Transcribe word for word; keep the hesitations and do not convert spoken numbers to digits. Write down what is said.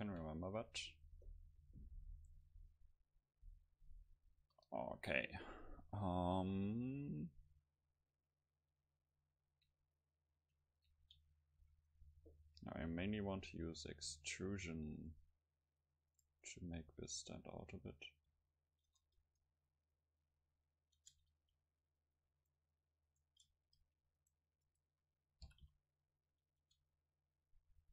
can remember that. Okay. Um. Now I mainly want to use extrusion to make this stand out a bit.